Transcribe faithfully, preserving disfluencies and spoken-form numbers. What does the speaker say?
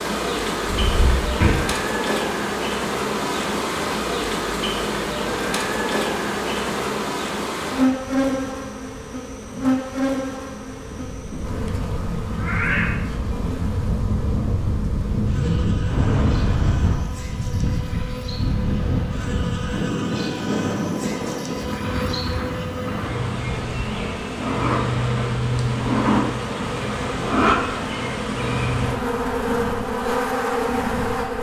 (no speech)